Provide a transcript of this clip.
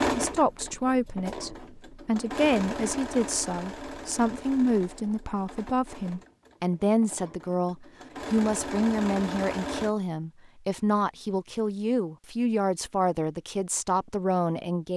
He stopped to open it, and again as he did so, something moved in the path above him. "And then," said the girl, "you must bring your men here and kill him. If not, he will kill you." A few yards farther, the kid stopped the roan and